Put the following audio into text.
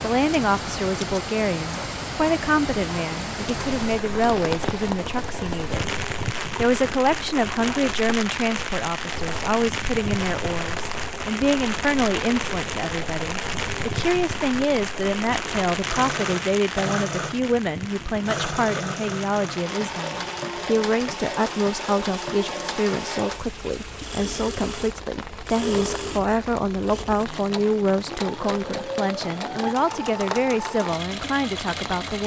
The landing officer was a Bulgarian, quite a competent man, and he could have made the railways give him the trucks he needed. There was a collection of hungry German transport officers always putting in their oars, and being infernally insolent to everybody. The curious thing is that in that tale the prophet is aided by one of the few women who play much part in the hagiology of Islam. He wrings the utmost out of each experience so quickly and so completely that he is forever on the lookout for new worlds to conquer. Luncheon, and was altogether very civil and inclined to talk about the war.